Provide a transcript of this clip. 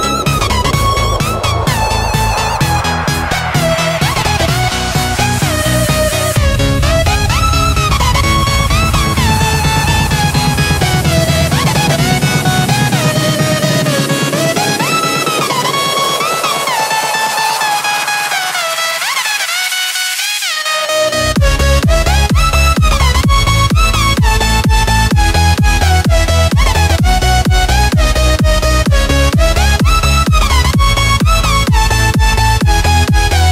(no speech)